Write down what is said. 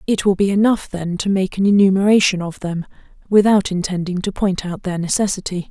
It will be enough then to make an enumeration of them, without intending to point out their necessity.